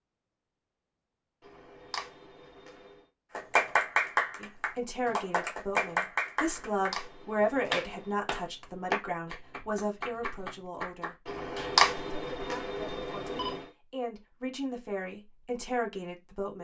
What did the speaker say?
interrogated the boatman. This glove, wherever it had not touched the muddy ground, was of irreproachable odor. He took the path before taken, and, reaching the ferry, interrogated the boatman.